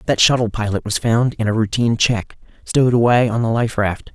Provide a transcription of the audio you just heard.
That shuttle pilot was found in a routine check, stowed away on the life raft.